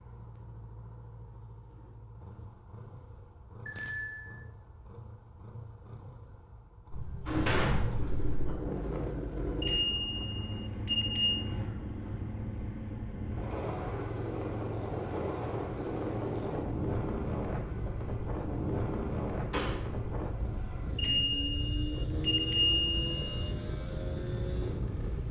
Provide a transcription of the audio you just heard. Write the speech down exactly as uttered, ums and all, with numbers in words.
(no speech)